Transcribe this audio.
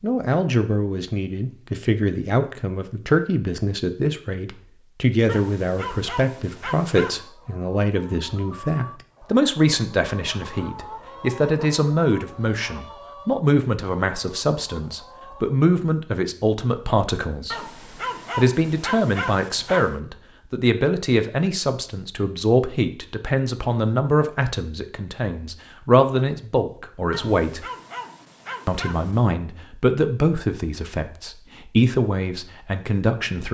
No algebra was needed to figure the outcome of the turkey business at this rate, together with our prospective profits in the light of this new fact. The most recent definition of heat is that it is a mode of motion, not movement of a mass of substance, but movement of its ultimate particles. It has been determined by experiment that the ability of any substance to absorb heat depends upon the number of atoms it contains, rather than its bulk or its weight. Not in my mind, but that both of these effects, ether waves and conduction through